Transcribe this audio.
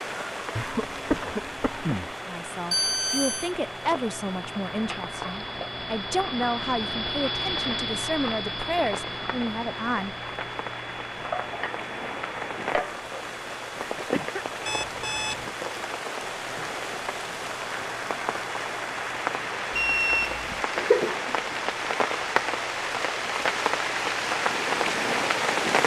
Myself, you will think it ever so much more interesting. I don't know how you can pay attention to the sermon or the prayers when you have it on.